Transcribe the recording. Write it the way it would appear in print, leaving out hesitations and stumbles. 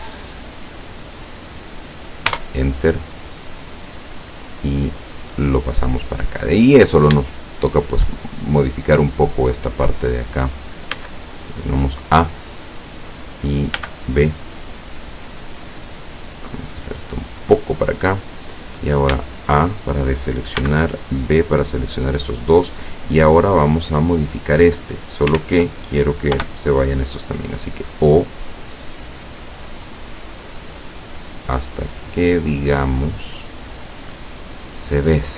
enter y lo pasamos para acá. De ahí solo nos toca pues modificar un poco esta parte de acá. Tenemos A y B. Vamos a hacer esto un poco para acá y ahora A para deseleccionar, B para seleccionar estos dos, y ahora vamos a modificar este, solo que quiero que se vayan estos también, así que O hasta que digamos CBS.